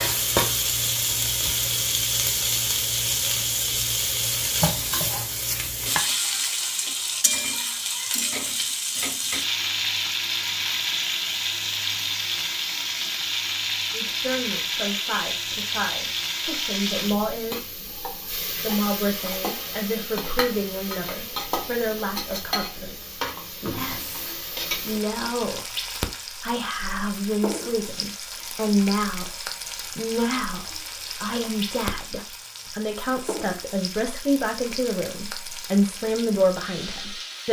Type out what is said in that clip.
Journey from side to side, pushing, but Ma is the mob were saying, as if reproving one another for their lack of confidence. Yes, no, I have been sleeping, and now I am dead. And the Count stepped as briskly back into the room and slammed the door behind him.